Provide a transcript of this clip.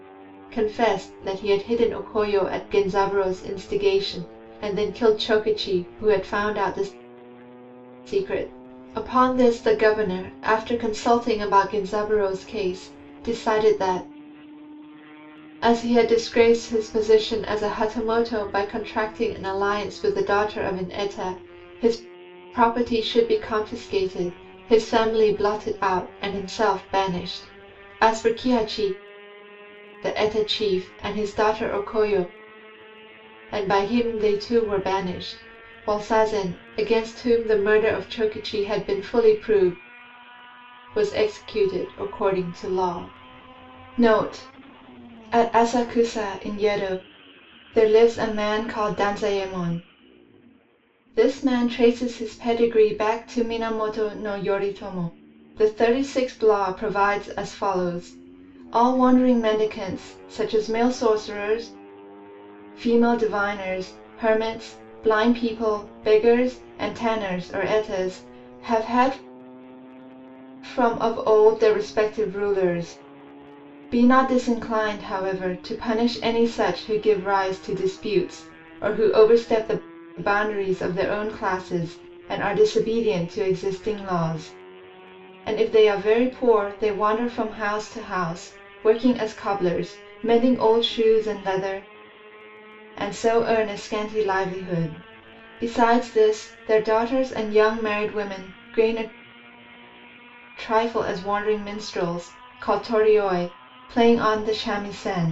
confessed that he had hidden Okoyo at Genzaburo's instigation, and then killed Chokichi, who had found out the secret. Upon this, the governor, after consulting about Genzaburo's case, decided that, as he had disgraced his position as a Hatamoto by contracting an alliance with the daughter of an Eta, his property should be confiscated, his family blotted out, and himself banished. As for Kihachi, the Eta chief, and his daughter Okoyo, and by him they too were banished, while Sazen, against whom the murder of Chokichi had been fully proved, was executed according to law. Note: at Asakusa in Yedo, there lives a man called Danzayemon. This man traces his pedigree back to Minamoto no Yoritomo. The 36th law provides as follows: all wandering mendicants, such as male sorcerers, female diviners, hermits, blind people, beggars, and tanners or etas, have had from of old their respective rulers. Be not disinclined, however, to punish any such who give rise to disputes, or who overstep the boundaries of their own classes, and are disobedient to existing laws. And if they are very poor, they wander from house to house, working as cobblers, mending old shoes and leather, and so earn a scanty livelihood. Besides this, their daughters and young married women gain a trifle as wandering minstrels, called torioi, playing on the shamisen.